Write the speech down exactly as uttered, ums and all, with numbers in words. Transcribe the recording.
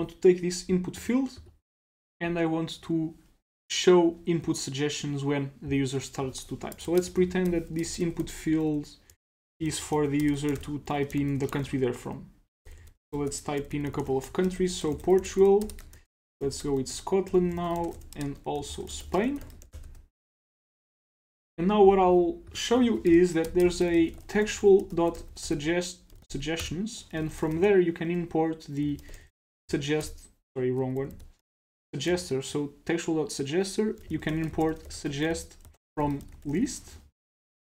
want to take this input field and I want to show input suggestions when the user starts to type. So let's pretend that this input field is for the user to type in the country they're from. So let's type in a couple of countries. So Portugal, let's go with Scotland now, and also Spain. And now what I'll show you is that there's a textual.suggest suggestions, and from there you can import the suggest, sorry, wrong one, suggester. So textual.suggester, you can import suggest from list,